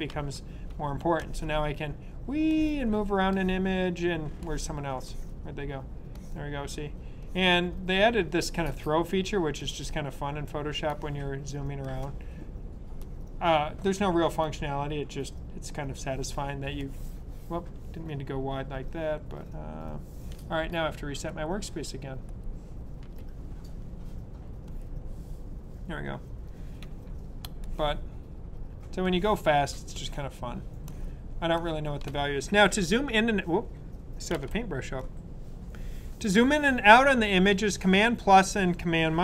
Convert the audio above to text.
becomes more important. So now I can whee and move around an image, and where's someone else? Where'd they go? There we go, see? And they added this kind of throw feature, which is just kind of fun in Photoshop when you're zooming around. There's no real functionality. It's kind of satisfying that you, whoop, didn't mean to go wide like that, but all right, now I have to reset my workspace again. There we go. But, so when you go fast, it's just kind of fun. I don't really know what the value is. Now to zoom in and, whoop, I still have a paintbrush up. To zoom in and out on the image is Command+ and Command-.